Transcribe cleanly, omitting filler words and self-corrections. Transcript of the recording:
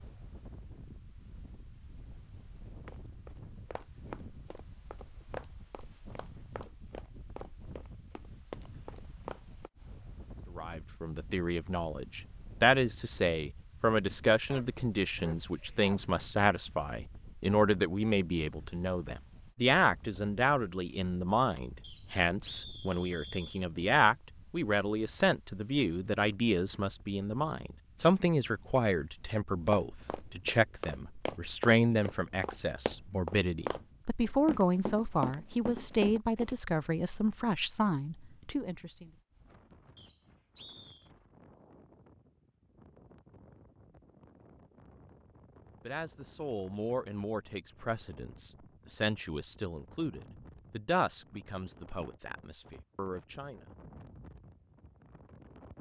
Derived from the theory of knowledge. That is to say, from a discussion of the conditions which things must satisfy in order that we may be able to know them. The act is undoubtedly in the mind. Hence, when we are thinking of the act, we readily assent to the view that ideas must be in the mind. Something is required to temper both, to check them, restrain them from excess, morbidity. But before going so far, he was stayed by the discovery of some fresh sign. Too interesting. But as the soul more and more takes precedence, the sensuous still included, the dusk becomes the poet's atmosphere of China.